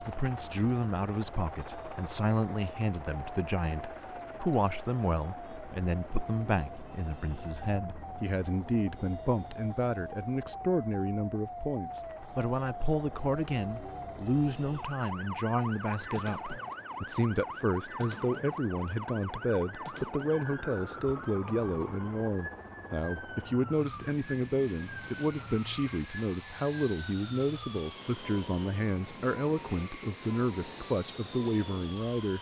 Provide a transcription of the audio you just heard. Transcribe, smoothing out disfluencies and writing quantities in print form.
The prince drew them out of his pocket and silently handed them to the giant, who washed them well and then put them back in the prince's head. He had indeed been bumped and battered at an extraordinary number of points. "But when I pull the cord again, lose no time in drawing the basket up." It seemed at first as though everyone had gone to bed, but the Wren Hotel still glowed yellow and warm. Now, if you had noticed anything about him, it would have been chiefly to notice how little he was noticeable. Blisters on the hands are eloquent of the nervous clutch of the wavering rider.